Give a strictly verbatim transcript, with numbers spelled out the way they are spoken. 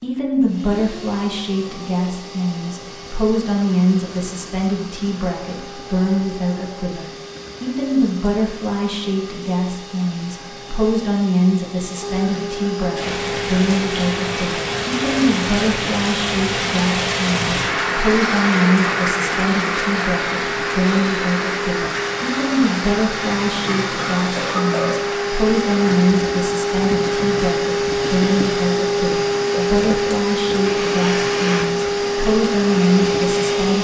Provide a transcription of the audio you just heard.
Even the butterfly-shaped gas ends posed on the ends of the suspended T-bracket burn without a quiver. Even the butterfly-shaped gas ends posed on the ends of the suspended T-bracket burn without a quiver. Even the butterfly-shaped gas ends posed on the ends of the suspended T-bracket burn without a quiver. Even the butterfly-shaped gas ends posed on the ends of the suspended T-bracket burn without a quiver. The butterfly-shaped gas ends posed on the ends of the suspended